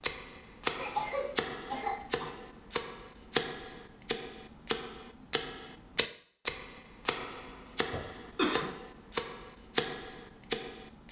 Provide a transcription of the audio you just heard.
(no speech)